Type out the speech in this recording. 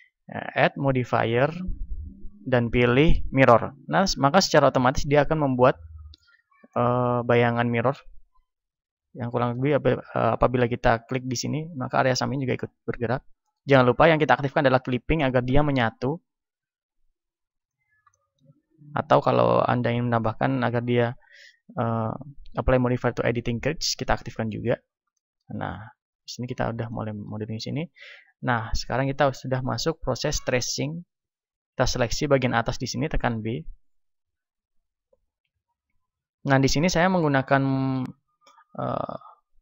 add modifier dan pilih mirror. Nah, maka secara otomatis dia akan membuat bayangan mirror yang kurang lebih apabila kita klik di sini, maka area samping juga ikut bergerak. Jangan lupa yang kita aktifkan adalah clipping agar dia menyatu. Atau kalau Anda ingin menambahkan agar dia apply modifier to editing curves, kita aktifkan juga. Nah, di sini kita udah mulai mode di sini. Nah, sekarang kita sudah masuk proses tracing. Kita seleksi bagian atas di sini, tekan B. Nah, di sini saya menggunakan